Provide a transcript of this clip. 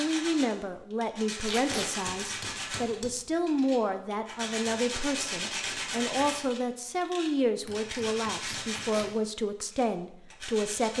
Remember, let me parenthesize, that it was still more that of another person, and also that several years were to elapse before it was to extend to a second